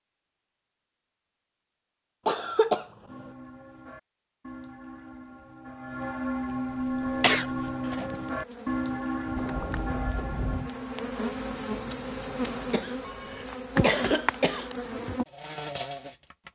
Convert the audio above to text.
(no speech)